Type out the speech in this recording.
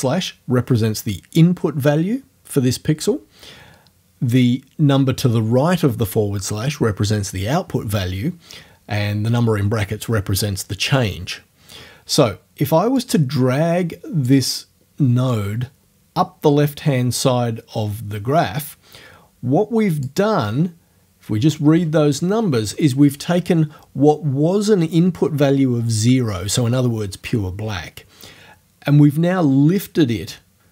slash represents the input value for this pixel. The number to the right of the forward slash represents the output value, and the number in brackets represents the change. So if I was to drag this node up the left-hand side of the graph, what we've done, if we just read those numbers, is we've taken what was an input value of 0, so in other words, pure black, and we've now lifted it